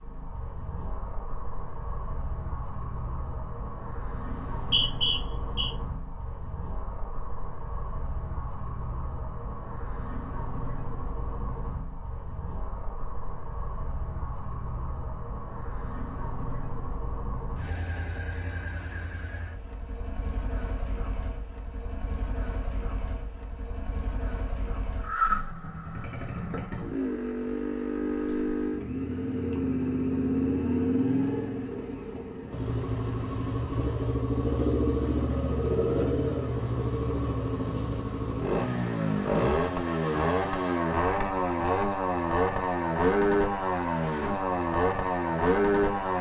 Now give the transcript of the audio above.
(no speech)